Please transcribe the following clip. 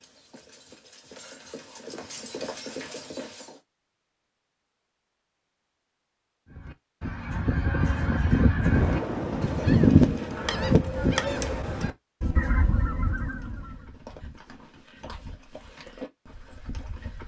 (no speech)